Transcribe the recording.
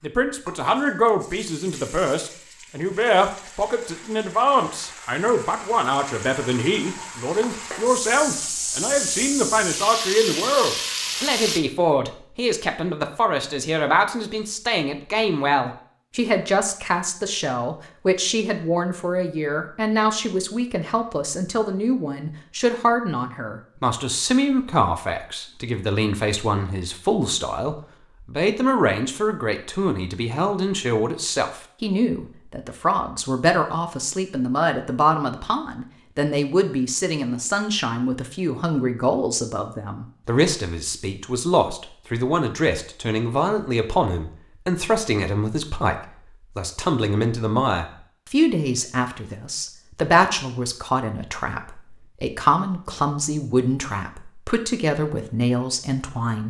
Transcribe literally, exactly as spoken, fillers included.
The prince puts a hundred gold pieces into the purse, and Hubert pockets it in advance. I know but one archer better than he, Lording, yourself, and I have seen the finest archery in the world. Let it be, Ford. He is captain of the foresters hereabouts and has been staying at Gamewell. She had just cast the shell, which she had worn for a year, and now she was weak and helpless until the new one should harden on her. Master Simeon Carfax, to give the lean-faced one his full style, bade them arrange for a great tourney to be held in Sherwood itself. He knew that the frogs were better off asleep in the mud at the bottom of the pond than they would be sitting in the sunshine with a few hungry gulls above them. The rest of his speech was lost through the one addressed turning violently upon him and thrusting at him with his pike, thus tumbling him into the mire. A few days after this, the bachelor was caught in a trap, a common clumsy wooden trap, put together with nails and twine.